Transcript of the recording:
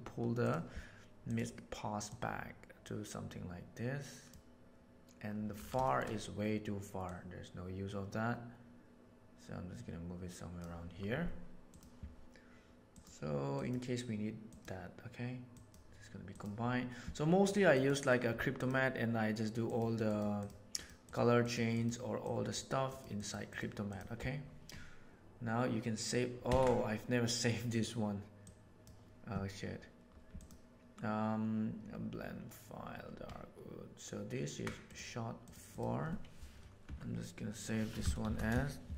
pull the missed pass back to something like this, and the far is way too far. There's no use of that, so I'm just gonna move it somewhere around here, so in case we need that. Okay, it's gonna be combined. So mostly I use like a Cryptomatte, and I just do all the color change or all the stuff inside Cryptomatte. Okay, now you can save. Oh, I've never saved this one. Oh shit. A blend file, Darkwood. So this is shot 4. I'm just gonna save this one as